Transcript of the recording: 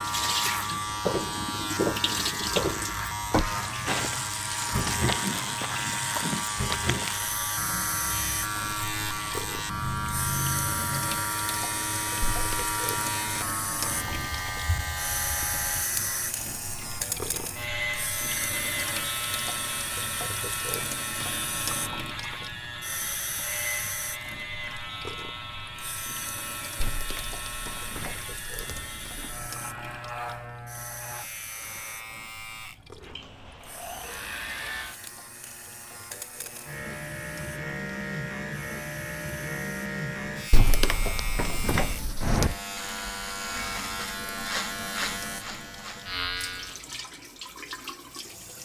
(no speech)